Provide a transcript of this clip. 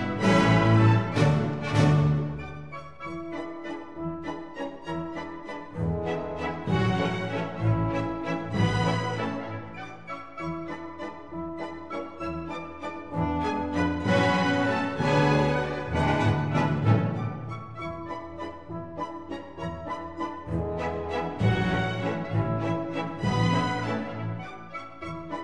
(no speech)